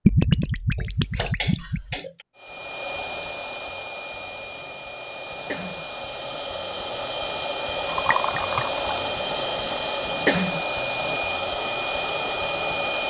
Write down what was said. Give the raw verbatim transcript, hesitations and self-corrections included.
(no speech)